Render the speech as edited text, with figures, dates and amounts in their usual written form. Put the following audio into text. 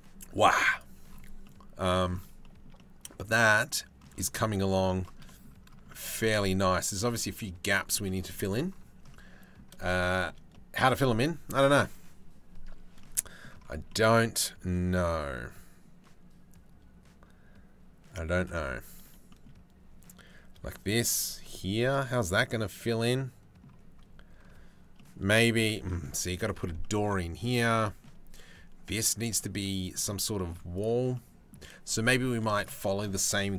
Wow. But that is coming along fairly nice. There's obviously a few gaps we need to fill in. How to fill them in? I don't know. I don't know. I don't know. Like this here. How's that going to fill in? Maybe. So you got to put a door in here. This needs to be some sort of wall. So maybe we might follow the same